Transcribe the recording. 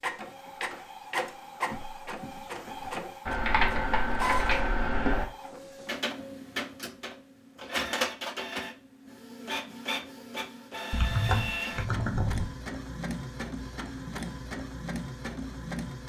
(no speech)